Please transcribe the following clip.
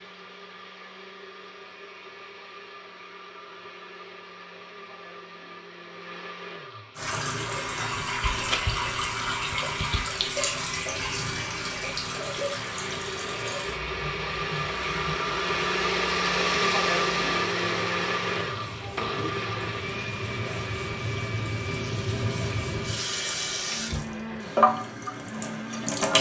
(no speech)